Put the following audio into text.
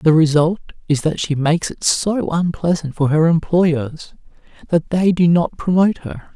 The result is that she makes it so unpleasant for her employers that they do not promote her.